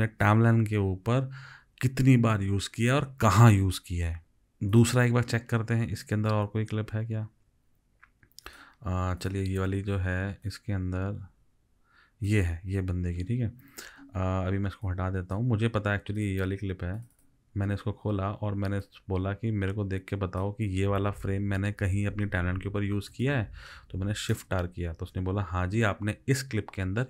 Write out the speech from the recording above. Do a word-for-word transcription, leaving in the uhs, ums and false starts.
Timeline के ऊपर कितनी बार यूज़ किया और कहाँ यूज़ किया है। दूसरा एक बार चेक करते हैं इसके अंदर और कोई क्लिप है क्या। चलिए ये वाली जो है इसके अंदर ये है, ये बंदे की, ठीक है। आ, अभी मैं इसको हटा देता हूँ। मुझे पता है एक्चुअली ये वाली क्लिप है। मैंने इसको खोला और मैंने बोला कि मेरे को देख के बताओ कि ये वाला फ्रेम मैंने कहीं अपनी टाइमलाइन के ऊपर यूज़ किया है। तो मैंने शिफ्ट आर किया तो उसने बोला हाँ जी आपने इस क्लिप के अंदर